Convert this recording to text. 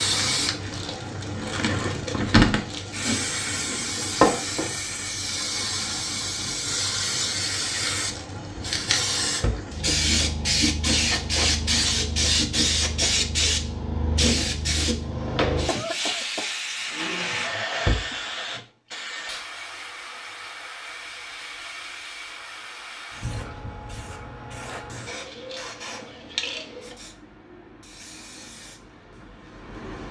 (no speech)